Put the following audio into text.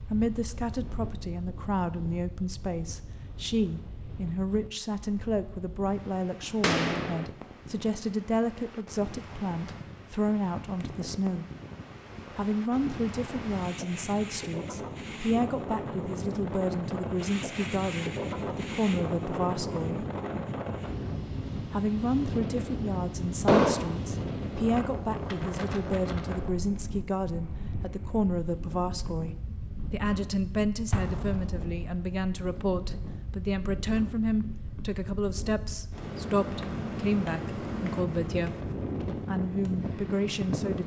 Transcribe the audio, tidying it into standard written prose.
Amid the scattered property and the crowd in the open space, she, in her rich satin cloak with a bright lilac shawl on her head, suggested a delicate exotic plant thrown out onto the snow. Having run through different yards and side streets, Pierre got back with his little burden to the Gruzínski garden at the corner of the Povarskóy. The adjutant bent his head affirmatively and began to report, but the Emperor turned from him, took a couple of steps, stopped, came back, and called Berthier, and whom Bagratión so